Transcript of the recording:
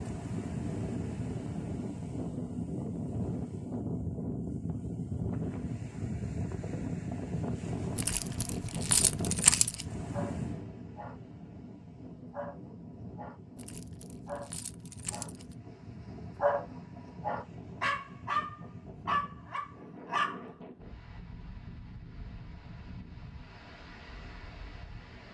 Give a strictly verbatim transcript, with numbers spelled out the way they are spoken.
(no speech)